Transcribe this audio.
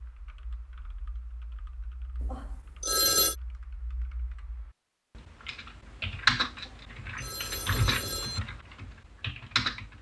(no speech)